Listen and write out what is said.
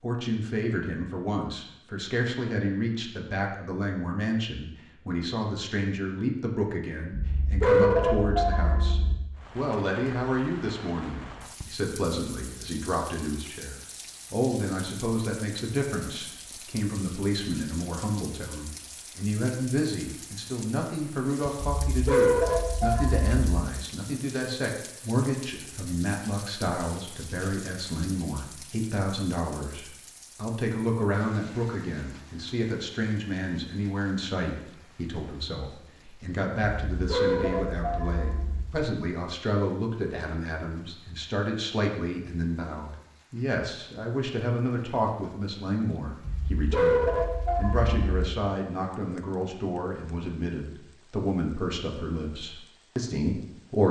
Fortune favored him for once, for scarcely had he reached the back of the Langmore mansion when he saw the stranger leap the brook again and come up towards the house. "Well, Letty, how are you this morning?" he said pleasantly as he dropped into his chair. "Oh, then I suppose that makes a difference," came from the policeman in a more humble tone. "And you have been busy, and still nothing for Rudolph Coffey to do. Nothing to analyze, nothing to dissect. Mortgage of Matlock Styles to Barry S. Langmore, $8,000. I'll take a look around that brook again and see if that strange man's anywhere in sight," he told himself, and got back to the vicinity without delay. Presently, Ostrello looked at Adam Adams and started slightly and then bowed. "Yes, I wish to have another talk with Miss Langmore," he returned, and brushing her aside, knocked on the girl's door and was admitted. The woman pursed up her lips. "Christine, or